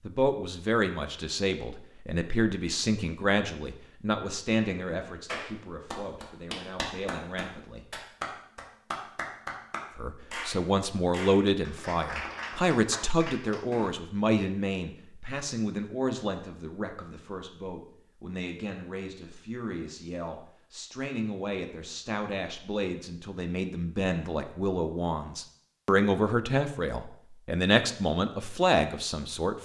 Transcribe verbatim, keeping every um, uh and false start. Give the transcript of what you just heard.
The boat was very much disabled and appeared to be sinking gradually, notwithstanding their efforts to keep her afloat, for they were now bailing rapidly. So once more loaded and fired, pirates tugged at their oars with might and main, passing within oar's length of the wreck of the first boat, when they again raised a furious yell, straining away at their stout ash blades until they made them bend like willow wands, hovering over her taffrail, and the next moment a flag of some sort